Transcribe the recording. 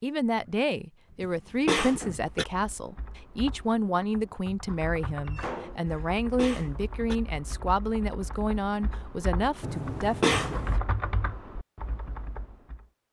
Even that day, there were 3 princes at the castle, each one wanting the queen to marry him, and the wrangling and bickering and squabbling that was going on was enough to deafen.